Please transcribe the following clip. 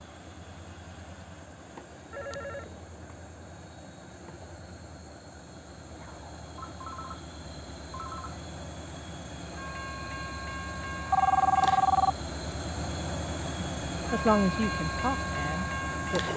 As long as you can talk, Dad.